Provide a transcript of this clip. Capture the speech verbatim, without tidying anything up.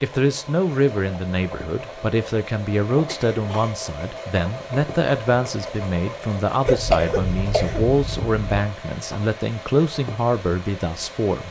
If there is no river in the neighborhood, but if there can be a roadstead on one side, then let the advances be made from the other side by means of walls or embankments, and let the enclosing harbor be thus formed.